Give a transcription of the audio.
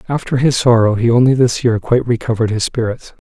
After his sorrow, he only this year quite recovered his spirits.